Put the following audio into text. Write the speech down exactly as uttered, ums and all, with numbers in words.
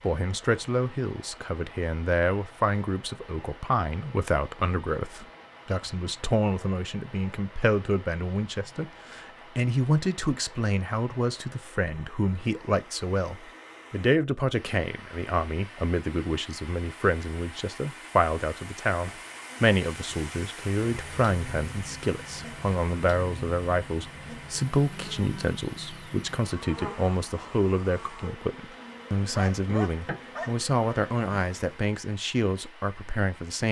For him stretched low hills, covered here and there with fine groups of oak or pine, without undergrowth. Jackson was torn with emotion at being compelled to abandon Winchester, and he wanted to explain how it was to the friend whom he liked so well. The day of departure came, and the army, amid the good wishes of many friends in Winchester, filed out of the town. Many of the soldiers carried frying pans and skillets hung on the barrels of their rifles, simple kitchen utensils, which constituted almost the whole of their cooking equipment. No signs of moving, and we saw with our own eyes that Banks and Shields are preparing for the same.